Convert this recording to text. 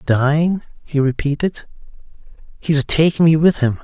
"Dying?" he repeated. "He's taking me with him.